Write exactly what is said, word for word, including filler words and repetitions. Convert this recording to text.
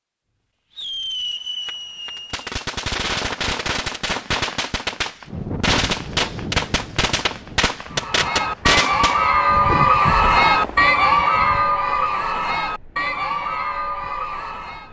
(no speech)